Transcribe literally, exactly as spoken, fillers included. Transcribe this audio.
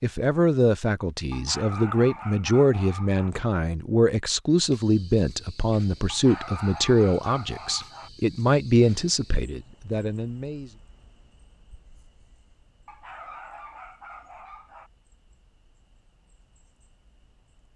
If ever the faculties of the great majority of mankind were exclusively bent upon the pursuit of material objects, it might be anticipated that an amazing